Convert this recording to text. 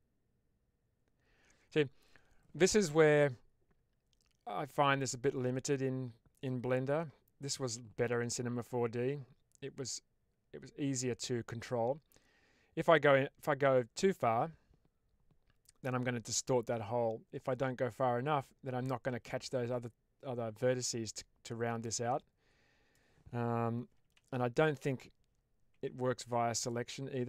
See, this is where I find this a bit limited in Blender. This was better in Cinema 4D. It was easier to control. If I go too far, then I'm going to distort that hole. If I don't go far enough, then I'm not going to catch those other vertices to round this out. And I don't think it works via selection either.